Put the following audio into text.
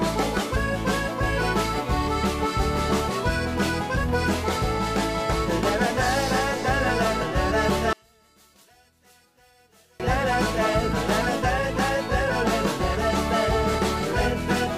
(no speech)